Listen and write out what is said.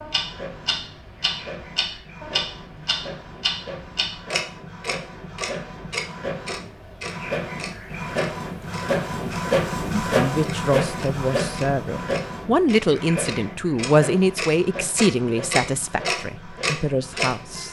Which Rosted was serving. One little incident, too, was in its way exceedingly satisfactory. Emperor's house.